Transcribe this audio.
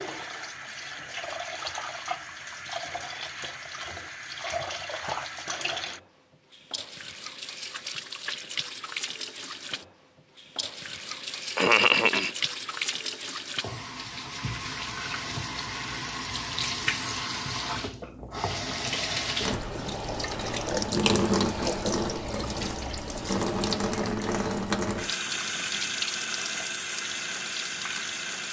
(no speech)